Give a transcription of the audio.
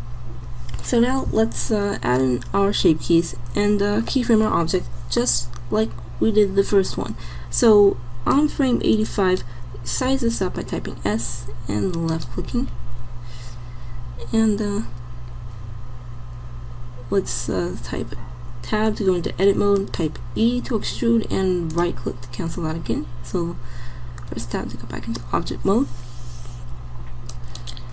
So now let's add in our shape keys and keyframe our object just like we did the first one. So on frame 85, size this up by typing S and left clicking, and let's type tab to go into edit mode, type E to extrude, and right click to cancel that again. So press tab to go back into object mode.